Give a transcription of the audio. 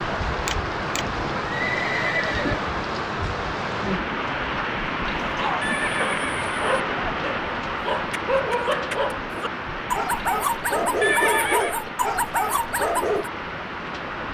(no speech)